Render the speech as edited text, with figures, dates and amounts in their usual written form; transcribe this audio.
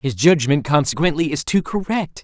His judgment consequently is too correct.